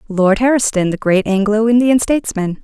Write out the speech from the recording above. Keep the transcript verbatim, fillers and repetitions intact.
Lord Harriston, the great Anglo-Indian statesman.